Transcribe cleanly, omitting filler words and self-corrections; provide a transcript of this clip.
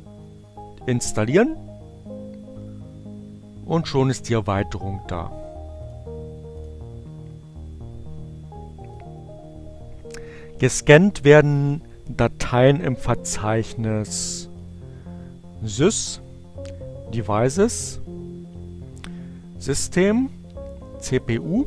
installieren und schon ist die Erweiterung da. Gescannt werden Dateien im Verzeichnis sys, Devices, System, CPU